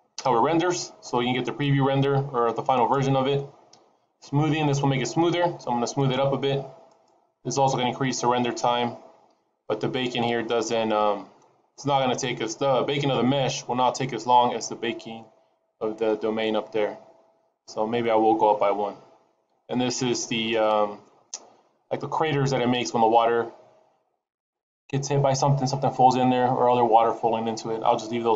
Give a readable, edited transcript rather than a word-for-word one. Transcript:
how it renders, so you can get the preview render or the final version of it. Smoothing, this will make it smoother, so I'm going to smooth it up a bit. This is also going to increase the render time, but the baking here doesn't, it's not going to take us, the baking of the mesh will not take as long as the baking of the domain up there. So maybe I will go up by 1. And this is the, like the craters that it makes when the water gets hit by something falls in there, or other water falling into it. I'll just leave those